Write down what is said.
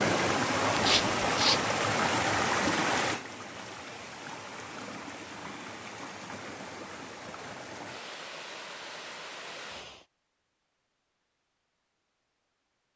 (no speech)